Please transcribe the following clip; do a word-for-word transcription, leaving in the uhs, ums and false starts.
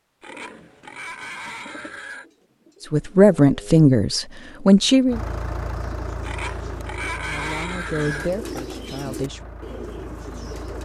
with reverent fingers when she re- how long ago their first childish